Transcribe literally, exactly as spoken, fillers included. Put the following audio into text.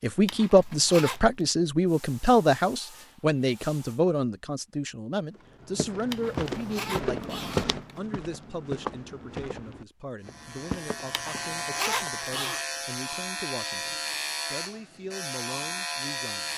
If we keep up this sort of practices, we will compel the House, when they come to vote on the constitutional amendment, to surrender obediently likewise. Under this published interpretation of his pardon, the women of Occoquan accepted the pardon and returned to Washington. Dudley Field Malone resigned.